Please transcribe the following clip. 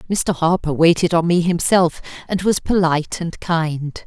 Mr. Harper waited on me himself, and was polite and kind.